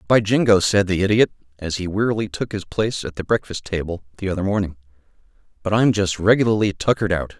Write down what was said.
"By jingo," said the idiot, as he wearily took his place at the breakfast table the other morning. "But I'm just regularly tuckered out.